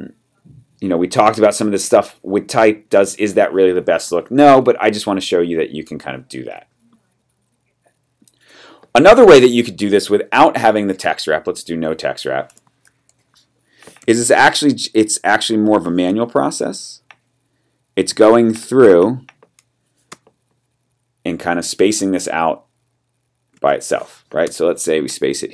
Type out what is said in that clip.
we talked about some of this stuff with type. Is that really the best look? No, but I just want to show you that you can kind of do that. Another way that you could do this without having the text wrap, let's do no text wrap, is it's actually more of a manual process. It's going through and kind of spacing this out by itself, right? So let's say we space it